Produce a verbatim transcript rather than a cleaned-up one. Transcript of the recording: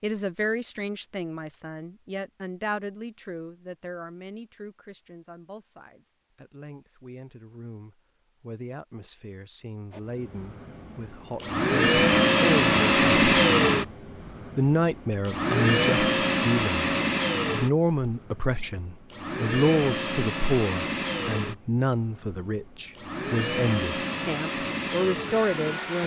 It is a very strange thing, my son, yet undoubtedly true, that there are many true Christians on both sides. At length we entered a room where the atmosphere seemed laden with hot the nightmare of unjust dealing, of Norman oppression, of laws for the poor and none for the rich, was ended. Camp, where restoratives were